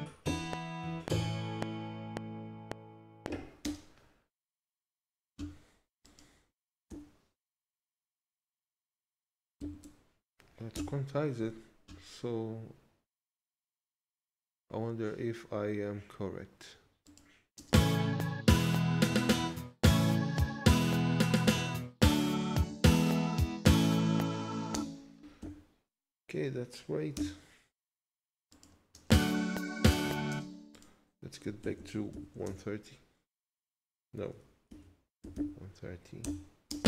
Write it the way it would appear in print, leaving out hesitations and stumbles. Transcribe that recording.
Let's quantize it. So I wonder if I am correct. Okay, that's great. Let's get back to 130. No, 130.